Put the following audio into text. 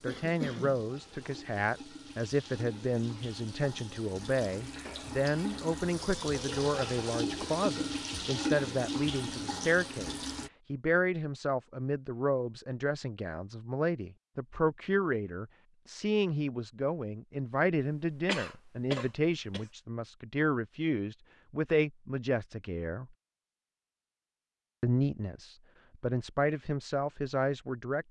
D'Artagnan rose, took his hat, as if it had been his intention to obey, then, opening quickly the door of a large closet, instead of that leading to the staircase, he buried himself amid the robes and dressing gowns of Milady. The procurator, seeing he was going, invited him to dinner, an invitation which the Musketeer refused with a majestic air and neatness. But in spite of himself, his eyes were directed